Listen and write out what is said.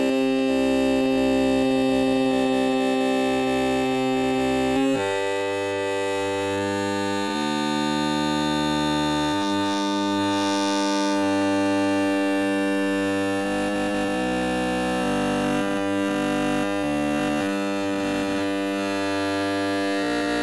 (no speech)